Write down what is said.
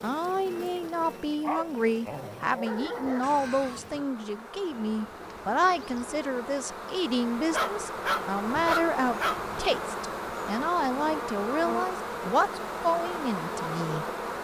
I may not be hungry, having eaten all those things you gave me, but I consider this eating business a matter of taste, and I like to realize what's going into me.